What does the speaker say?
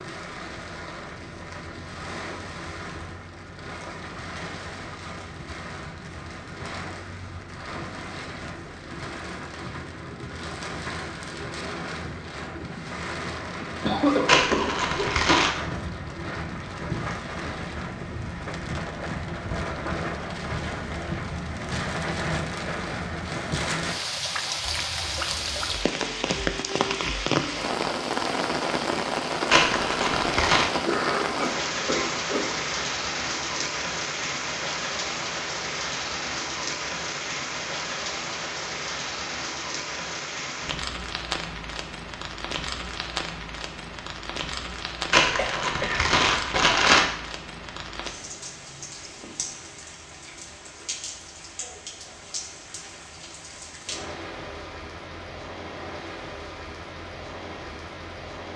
(no speech)